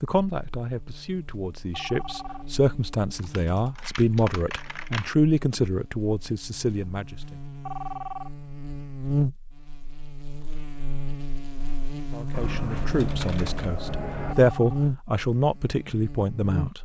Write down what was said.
The conduct I have pursued towards these ships, circumstanced as they are, has been moderate, and truly considerate towards His Sicilian Majesty. Embarkation of troops on this coast, therefore I shall not particularly point them out.